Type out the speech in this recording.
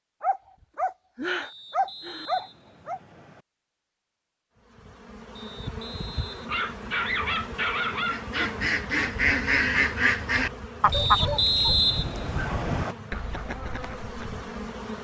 (no speech)